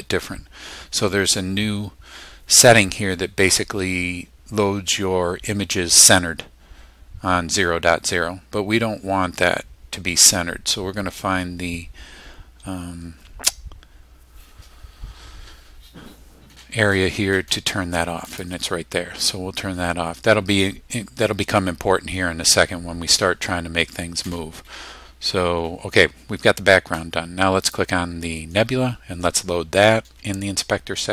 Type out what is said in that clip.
bit different. So there's a new setting here that basically loads your images centered on 0.0, but we don't want that to be centered, so we're going to find the area here to turn that off, and it's right there. So we'll turn that off. That'll become important here in a second when we start trying to make things move. So okay, we've got the background done. Now let's click on the nebula and let's load that in the inspector section.